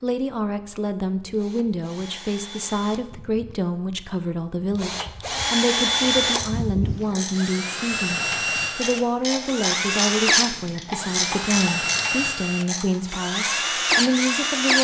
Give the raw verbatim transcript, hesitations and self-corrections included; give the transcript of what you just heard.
Lady Aurex led them to a window which faced the side of the great dome which covered all the village, and they could see that the island was indeed sinking, for the water of the lake was already halfway up the side of the ground. Feasting in the Queen's palace, and the music of the